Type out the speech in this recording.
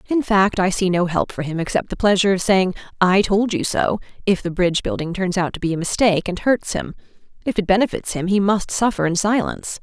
In fact, I see no help for him except the pleasure of saying, "I told you so," if the bridge building turns out to be a mistake and hurts him. If it benefits him, he must suffer in silence.